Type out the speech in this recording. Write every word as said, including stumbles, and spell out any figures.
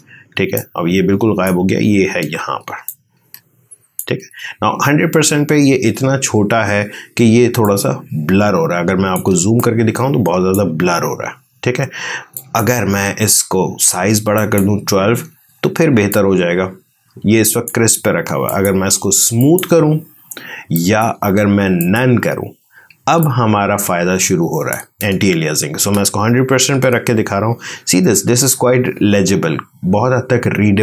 ठीक है, अब ये बिल्कुल गायब हो गया, ये है यहाँ पर, ठीक है। नाउ हंड्रेड परसेंट पे ये इतना छोटा है कि ये थोड़ा सा ब्लर हो रहा है। अगर मैं आपको जूम करके दिखाऊं तो बहुत ज़्यादा ब्लर हो रहा है, ठीक है। अगर मैं इसको साइज़ बड़ा कर दूं ट्वेल्व तो फिर बेहतर हो जाएगा। ये इस वक्त क्रिस्प पे रखा हुआ है। अगर मैं इसको स्मूथ करूं या अगर मैं नन करूं, अब हमारा फ़ायदा शुरू हो रहा है एंटी एलियासिंग। सो मैं इसको हंड्रेड परसेंट पे रख के दिखा रहा हूँ। See this this is quite legible, बहुत हद तक रीडेबल